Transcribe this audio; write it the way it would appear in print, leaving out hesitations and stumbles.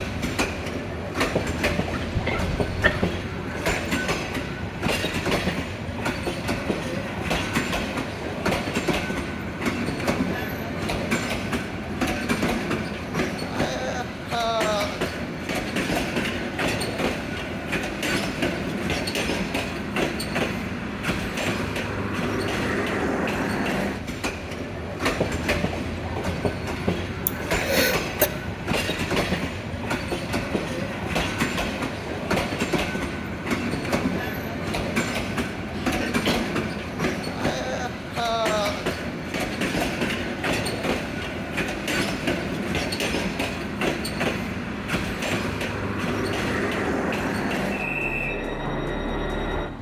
(no speech)